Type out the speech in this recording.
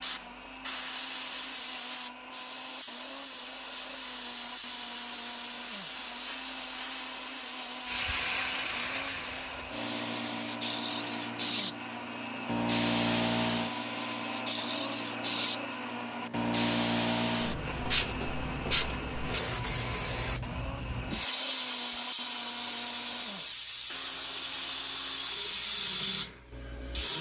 (no speech)